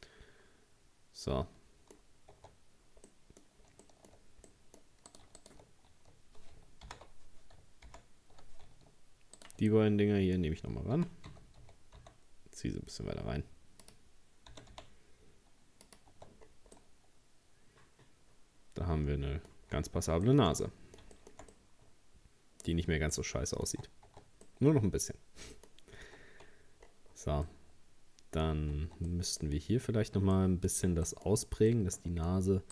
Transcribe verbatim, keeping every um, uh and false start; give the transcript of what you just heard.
So. Die beiden Dinger hier nehme ich nochmal ran. Ziehe sie ein bisschen weiter rein. Da haben wir eine ganz passable Nase. Die nicht mehr ganz so scheiße aussieht. Nur noch ein bisschen. So. Dann müssten wir hier vielleicht nochmal ein bisschen das ausprägen, dass die Nase